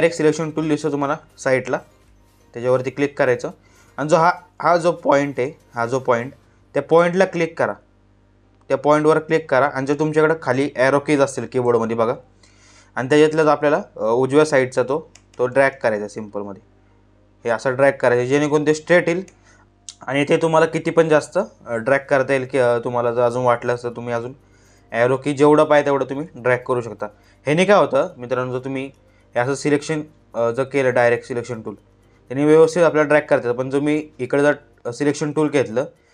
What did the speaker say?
एक selection tool दिसतं तुम्हाला साईडला, त्याच्यावरती क्लिक करायचं आणि जो हा जो पॉईंट आहे, हा जो पॉईंट, त्या पॉईंटला क्लिक करा, त्या पॉईंटवर क्लिक करा आणि जो तुमच्याकडे खाली ॲरो कीज असतील कीबोर्डमध्ये बघा, आणि त्याच्यातलाच आपल्याला उजव्या साईडचा तो ड्रॅग करायचा सिम्पलमध्ये, हे असं ड्रॅग करायचं जेणेकरून ते स्ट्रेट येईल आणि इथे तुम्हाला किती पण जास्त ड्रॅग करता येईल, की तुम्हाला जर अजून वाटलं असतं तुम्ही अजून ॲरो की जेवढं पाहिजे तेवढं तुम्ही ड्रॅग करू शकता। ह्याने काय होतं मित्रांनो, जर तुम्ही हे असं सिलेक्शन जर केलं डायरेक्ट सिलेक्शन टूल, त्याने व्यवस्थित आपल्याला ड्रॅग करता येतं, पण जर मी इकडे जर सिलेक्शन टूल घेतलं